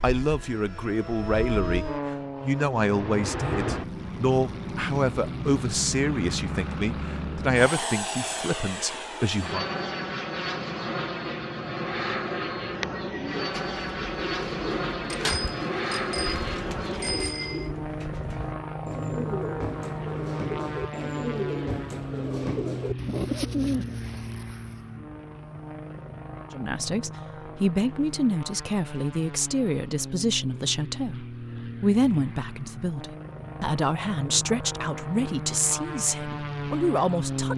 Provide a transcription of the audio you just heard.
I love your agreeable raillery. You know I always did. Nor, however over-serious you think me, did I ever think you flippant, as you were. Gymnastics, he begged me to notice carefully the exterior disposition of the chateau. We then went back into the building, had our hand stretched out ready to seize him, when we were almost touched